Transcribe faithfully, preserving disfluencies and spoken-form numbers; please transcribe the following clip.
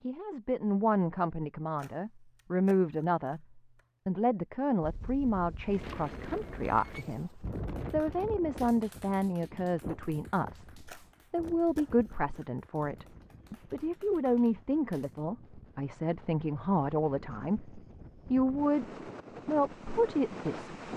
He has bitten one company commander, removed another, and led the colonel a three-mile chase across country after him. So if any misunderstanding occurs between us, there will be good precedent for it. But if you would only think a little, I said, thinking hard all the time, you would, well, put it this way.